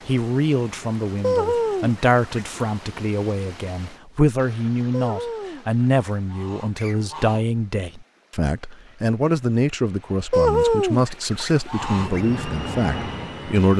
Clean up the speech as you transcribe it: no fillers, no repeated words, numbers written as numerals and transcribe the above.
He reeled from the window and darted frantically away again, whither he knew not, and never knew until his dying day. Fact, and what is the nature of the correspondence which must subsist between belief and fact, in order